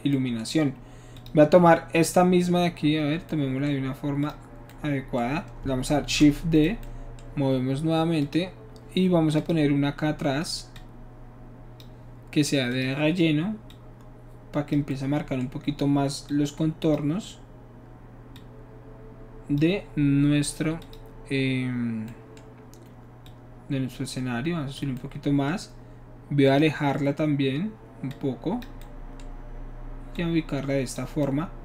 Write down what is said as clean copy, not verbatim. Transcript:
iluminación. Voy a tomar esta misma de aquí, a ver, tomémosla de una forma adecuada. Le vamos a dar Shift D, movemos nuevamente y vamos a poner una acá atrás que sea de relleno para que empiece a marcar un poquito más los contornos de nuestro escenario. Vamos a subir un poquito más, voy a alejarla también un poco y a ubicarla de esta forma